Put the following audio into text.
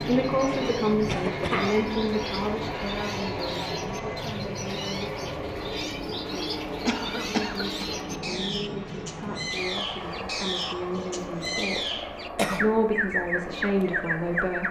In the course of the conversation, I mentioned the childish care nor because I was ashamed of my low birth.